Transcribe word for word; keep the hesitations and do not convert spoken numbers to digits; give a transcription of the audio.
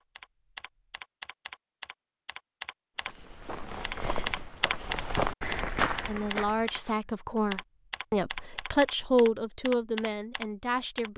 And a large sack of corn. Yep. Clutched hold of two of the men and dashed their